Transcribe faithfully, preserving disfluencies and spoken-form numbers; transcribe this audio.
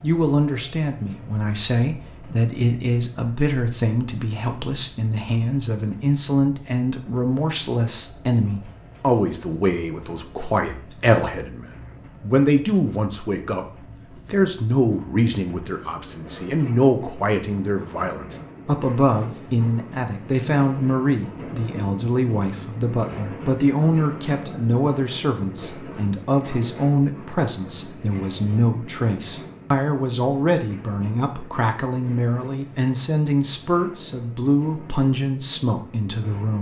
You will understand me when I say that it is a bitter thing to be helpless in the hands of an insolent and remorseless enemy. Always the way with those quiet, addle-headed men. When they do once wake up, there's no reasoning with their obstinacy and no quieting their violence. Up above, in an attic, they found Marie, the elderly wife of the butler, but the owner kept no other servants, and of his own presence there was no trace. Fire was already burning up, crackling merrily, and sending spurts of blue, pungent smoke into the room.